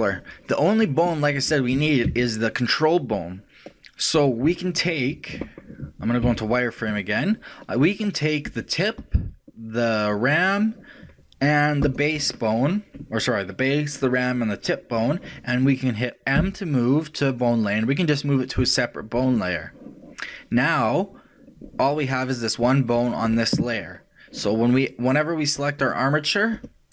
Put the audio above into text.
The only bone, like I said, we need is the control bone. So we can take, I'm going to go into wireframe again. We can take the tip, the ram, and the base bone, or sorry, the base, the ram, and the tip bone, and we can hit M to move to bone layer, and we can just move it to a separate bone layer. Now, all we have is this one bone on this layer. So whenever we select our armature,